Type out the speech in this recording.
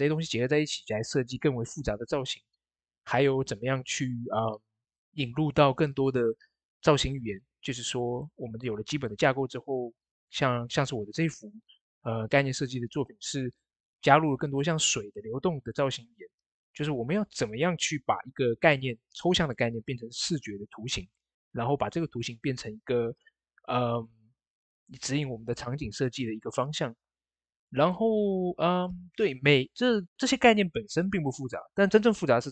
这些东西结合在一起来设计更为复杂的造型，还有怎么样去引入到更多的造型语言，就是说我们有了基本的架构之后，像是我的这一幅概念设计的作品是加入了更多像水的流动的造型语言，就是我们要怎么样去把一个概念抽象的概念变成视觉的图形，然后把这个图形变成一个指引我们的场景设计的一个方向。然后对这些概念本身并不复杂，但真正复杂是